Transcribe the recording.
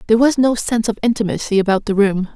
There was no sense of intimacy about the room.